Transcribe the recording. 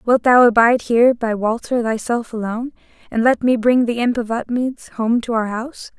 Wilt thou abide here by Walter thyself alone, and let me bring the imp of Upmeads home to our house?